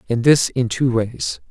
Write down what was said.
and this in 2 ways.